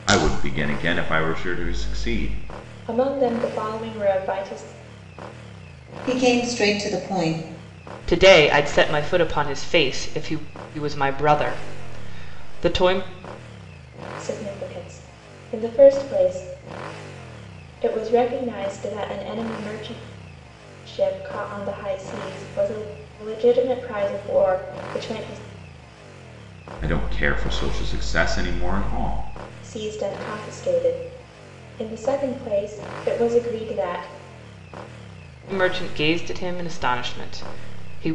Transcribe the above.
I would begin again if I were sure to succeed. Among them the following were of Vitus. He came straight to the point. Today I'd set my foot upon his face if he was my brother. The toy... Significance. In the first place, it was recognized that an enemy merchant ship caught on the high seas was a legitimate prize of war, which meant he... I don't care for social success anymore at all. Seized and confiscated. In the second place, it was agreed that... The merchant gazed at him in astonishment.